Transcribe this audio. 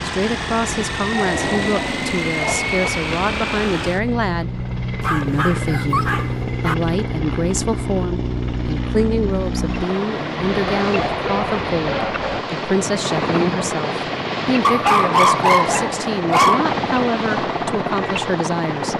straight across his comrades he looked to where, scarce a rod behind the daring lad, came another figure, a light and graceful form, in clinging robes of blue and undergown with cloth of gold, the Princess Jacqueline herself. The victory of this girl of 16 was not, however, to accomplish her desires.